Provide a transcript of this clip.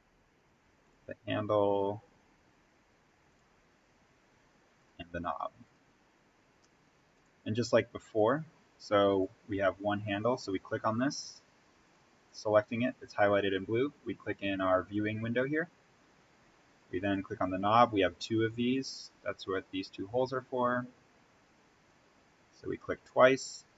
the handle, and the knob. And just like before, so we have one handle, so we click on this, selecting it, it's highlighted in blue. We click in our viewing window here. We then click on the knob. We have two of these. That's what these two holes are for. So we click twice,